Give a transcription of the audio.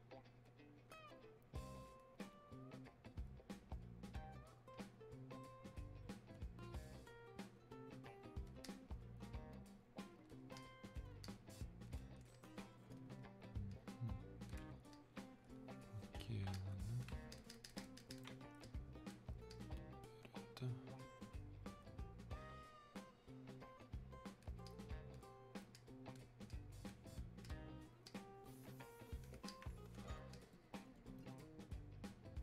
(no speech)